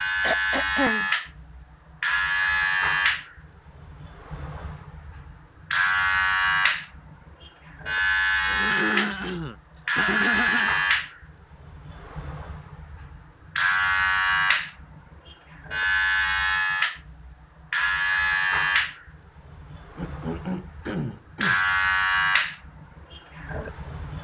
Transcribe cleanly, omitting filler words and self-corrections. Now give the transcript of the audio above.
(no speech)